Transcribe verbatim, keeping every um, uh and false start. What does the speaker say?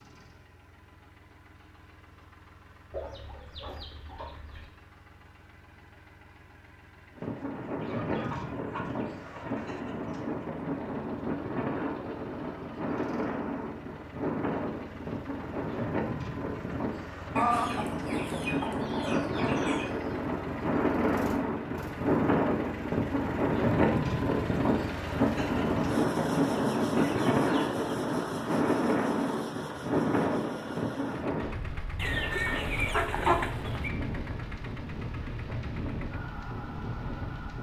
(no speech)